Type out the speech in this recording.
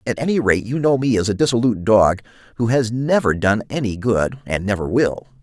At any rate, you know me as a dissolute dog who has never done any good and never will.